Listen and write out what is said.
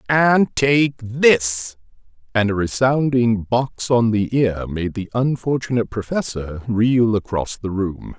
And take this!" And a resounding box on the ear made the unfortunate professor reel across the room.